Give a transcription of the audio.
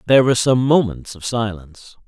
There were some moments of silence.